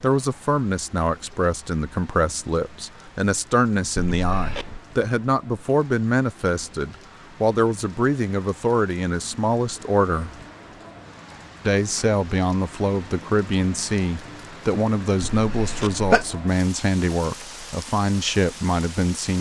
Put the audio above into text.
There was a firmness now expressed in the compressed lips, and a sternness in the eye, that had not before been manifested, while there was a breathing of authority in his smallest order. Days sail beyond the flow of the Caribbean Sea, that one of those noblest results of man's handiwork, a fine ship, might have been seen